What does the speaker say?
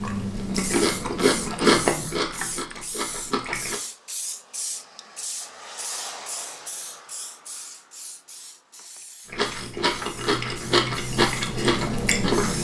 (no speech)